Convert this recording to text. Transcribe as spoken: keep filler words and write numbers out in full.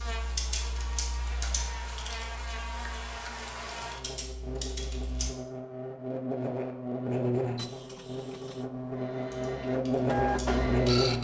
(no speech)